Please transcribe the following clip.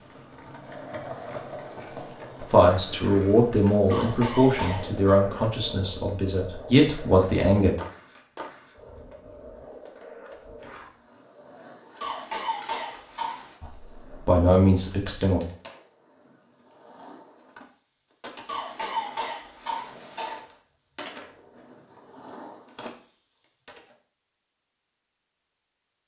to reward them all in proportion to their own consciousness of desert. Yet was the anger. By no means external.